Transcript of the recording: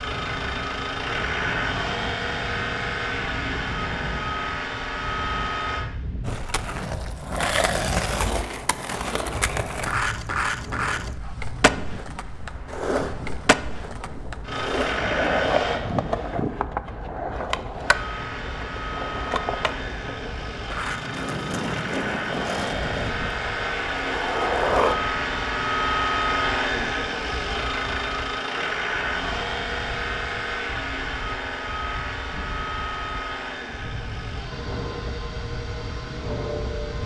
(no speech)